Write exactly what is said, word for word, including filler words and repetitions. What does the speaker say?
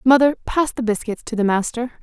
Mother, pass the biscuits to the master.